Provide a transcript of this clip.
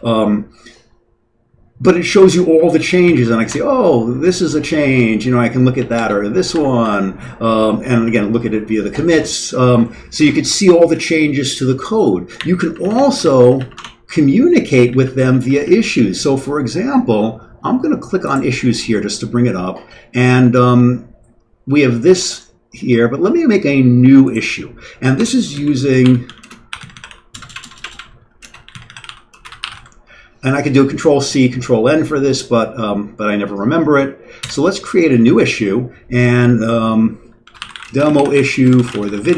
But it shows you all the changes, and I can say, oh, this is a change. You know, I can look at that or this one, and again, look at it via the commits. So you can see all the changes to the code. You can also communicate with them via issues. So, for example, I'm going to click on issues here just to bring it up, and we have this here. But let me make a new issue, and this is using. And I can do Control-C, Control-N for this, but I never remember it. So let's create a new issue, and demo issue for the video.